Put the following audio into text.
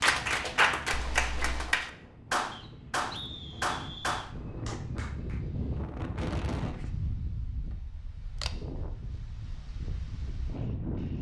(no speech)